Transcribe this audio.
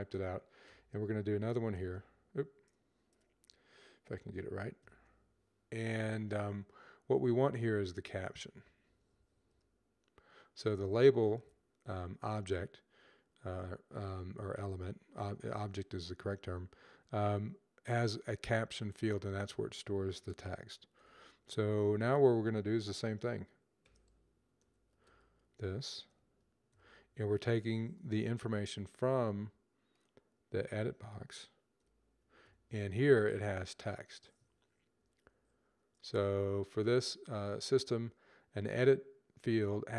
typed it out. And we're going to do another one here. Oop. If I can get it right. And what we want here is the caption. So the label object or element, object is the correct term, has a caption field, and that's where it stores the text. So now what we're going to do is the same thing. This. And we're taking the information from the edit box, and here it has text. So for this system, an edit field